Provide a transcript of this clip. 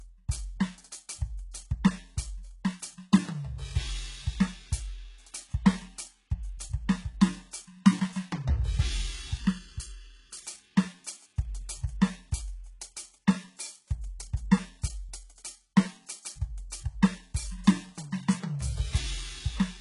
(no speech)